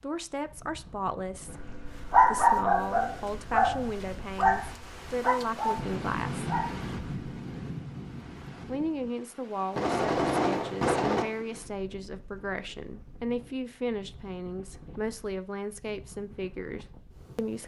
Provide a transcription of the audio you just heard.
Doorsteps are spotless. The small, old-fashioned window panes glitter like looking glass. Leaning against the wall were several sketches in various stages of progression, and a few finished paintings, mostly of landscapes and figures.